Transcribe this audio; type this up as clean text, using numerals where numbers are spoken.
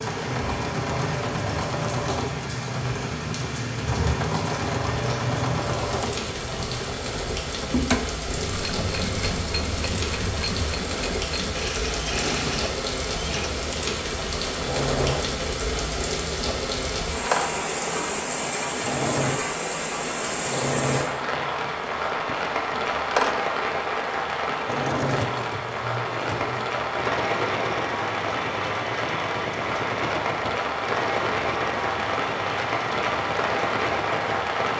(no speech)